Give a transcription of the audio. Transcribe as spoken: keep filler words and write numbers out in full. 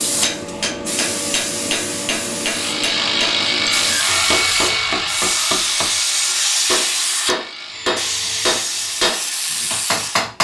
(no speech)